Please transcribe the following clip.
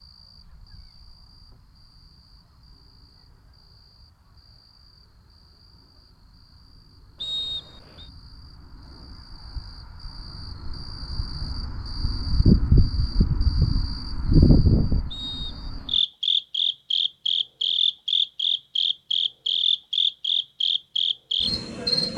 (no speech)